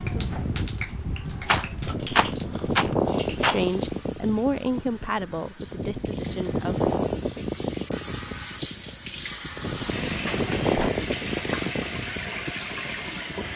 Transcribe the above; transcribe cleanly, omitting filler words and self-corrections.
strange, and more incompatible with the disposition of the country.